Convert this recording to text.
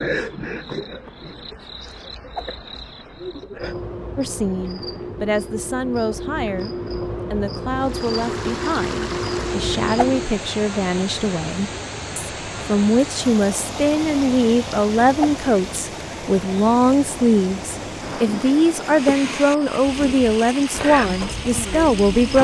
were seen, but as the sun rose higher and the clouds were left behind, the shadowy picture vanished away, from which you must spin and weave 11 coats with long sleeves. If these are then thrown over the 11 swans, the spell will be broken.